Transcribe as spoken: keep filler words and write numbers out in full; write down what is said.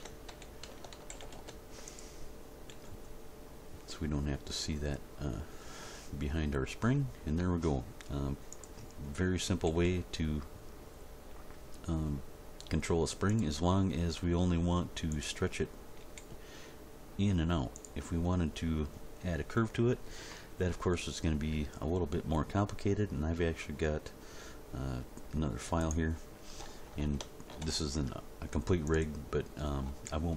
so we don't have to see that uh, behind our spring. And there we go. Um, very simple way to um, control a spring, as long as we only want to stretch it in and out. If we wanted to add a curve to it, that of course is going to be a little bit more complicated, and I've actually got uh, another file here, and this is an, a complete rig, but um, I won't